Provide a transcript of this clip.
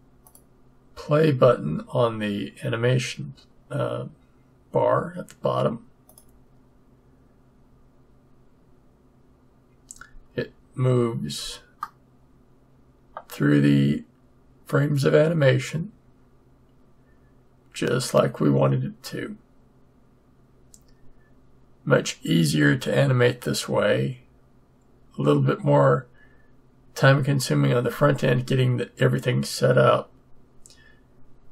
play button on the animation bar at the bottom. It moves through the frames of animation just like we wanted it to. Much easier to animate this way. A little bit more time consuming on the front end getting everything set up.